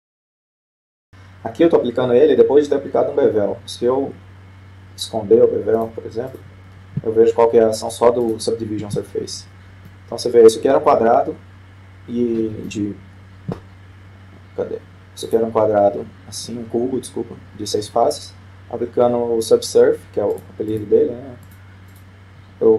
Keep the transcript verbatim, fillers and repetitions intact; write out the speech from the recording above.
Aqui eu estou aplicando ele depois de ter aplicado um bevel. Se eu esconder o bevel, por exemplo, eu vejo qual que é a ação só do Subdivision Surface. Então você vê, isso aqui era um quadrado e de... Cadê? Isso aqui era um quadrado, assim, um cubo, desculpa, de seis faces. Aplicando o Subsurf, que é o apelido dele, né? Eu